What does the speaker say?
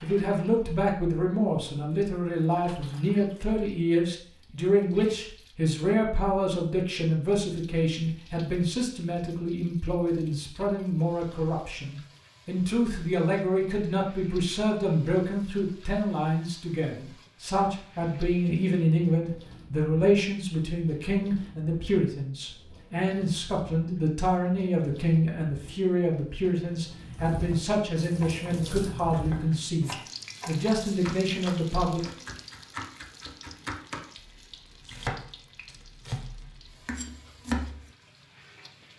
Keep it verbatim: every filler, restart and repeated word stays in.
He would have looked back with remorse on a literary life of near thirty years, during which his rare powers of diction and versification had been systematically employed in spreading moral corruption. In truth, the allegory could not be preserved unbroken through ten lines together. Such had been, even in England, the relations between the king and the Puritans, and in Scotland the tyranny of the king and the fury of the Puritans had been such as Englishmen could hardly conceive. The just indignation of the public